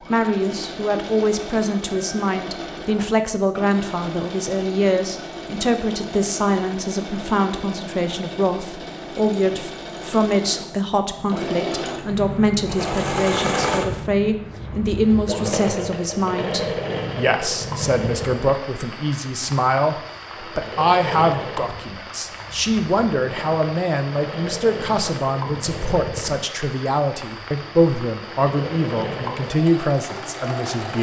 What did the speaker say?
Marius, who had always present to his mind the inflexible grandfather of his early years, interpreted this silence as a profound concentration of wrath, augured from it a hot conflict, and augmented his preparations for the fray in the inmost recesses of his mind. "Yes," said Mr. Brooke with an easy smile, "but I have documents." She wondered how a man like Mr. Casaubon would support such triviality. Both of them augured evil from the continued presence of Mrs. B.